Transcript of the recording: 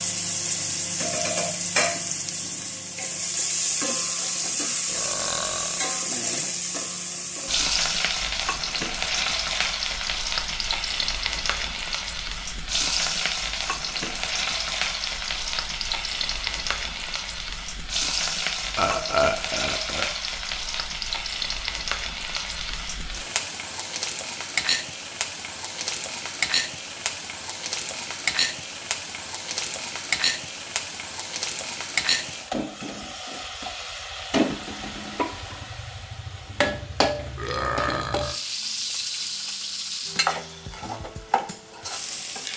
(no speech)